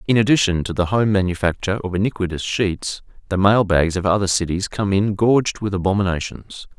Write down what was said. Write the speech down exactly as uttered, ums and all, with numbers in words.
In addition to the home manufacture of iniquitous sheets, the mailbags of other cities come in gorged with abominations.